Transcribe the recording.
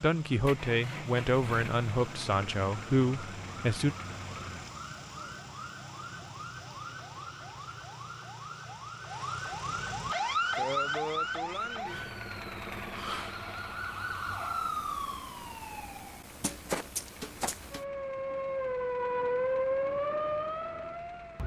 Don Quixote went over and unhooked Sancho, who, as soon